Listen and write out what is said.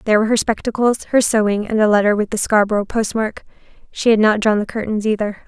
There were her spectacles, her sewing, and a letter with the Scarborough postmark. She had not drawn the curtains either.